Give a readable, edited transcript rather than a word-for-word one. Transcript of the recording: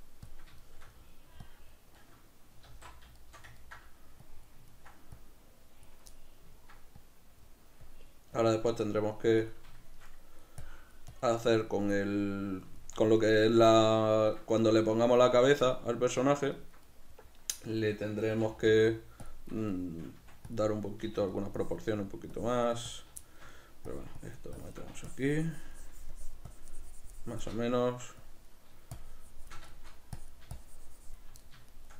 Ahora después tendremos que hacer con lo que es cuando le pongamos la cabeza al personaje, le tendremos que dar un poquito, algunas proporciones un poquito más. Pero bueno, esto lo metemos aquí, más o menos.